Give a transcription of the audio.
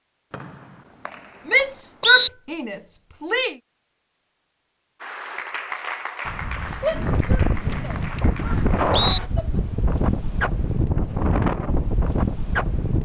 Mr. Penis, please!